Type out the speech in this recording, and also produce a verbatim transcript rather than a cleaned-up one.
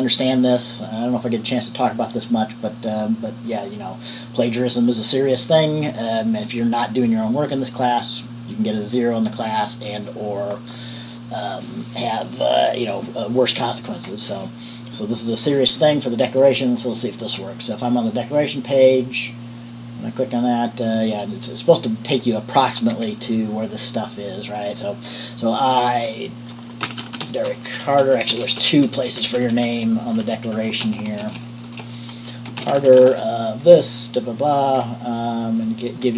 understand this. I don't know if I get a chance to talk about this much, but um, but yeah, you know, plagiarism is a serious thing, um, and if you're not doing your own work in this class, you can get a zero in the class and or um, have uh, you know uh, worse consequences. So so this is a serious thing for the declaration. So let's see if this works. So if I'm on the declaration page and I click on that, uh, yeah, it's, it's supposed to take you approximately to where this stuff is, right? So so I. Derek Carter, actually there's two places for your name on the declaration here. Carter, uh, this, blah, blah, blah, um, and give you